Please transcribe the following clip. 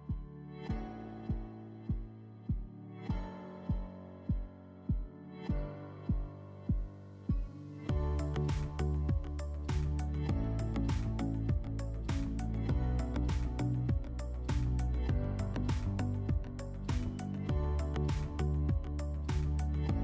(no speech)